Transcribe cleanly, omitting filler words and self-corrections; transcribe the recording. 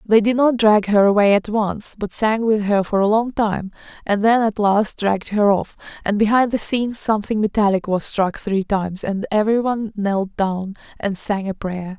They did not drag her away at once, but sang with her for a long time, and then at last dragged her off, and behind the scenes something metallic was struck 3 times, and everyone knelt down and sang a prayer.